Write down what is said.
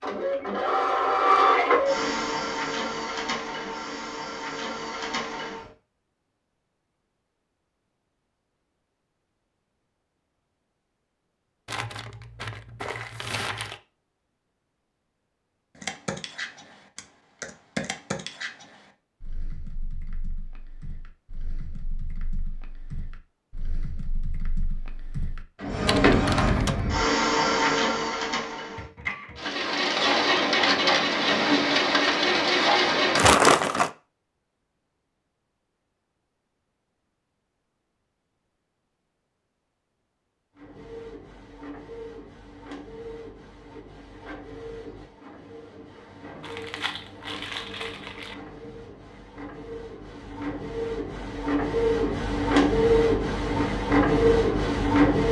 (no speech)